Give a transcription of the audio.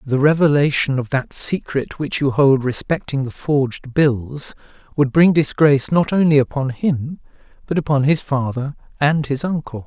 The revelation of that secret which you hold respecting the forged bills would bring disgrace not only upon him, but upon his father and his uncle.